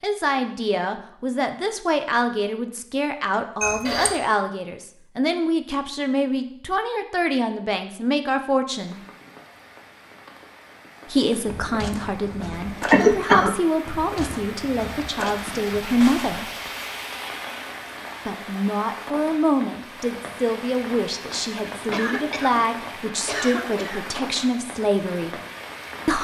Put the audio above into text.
His idea was that this white alligator would scare out all the other alligators, and then we'd capture maybe 20 or 30 on the banks and make our fortune. He is a kind-hearted man, and perhaps he will promise you to let the child stay with her mother. But not for a moment did Sylvia wish that she had saluted a flag which stood for the protection of slavery.